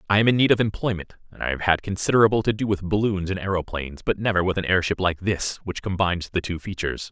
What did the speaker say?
I am in need of employment, and I have had considerable to do with balloons and aeroplanes, but never with an airship like this, which combines the two features.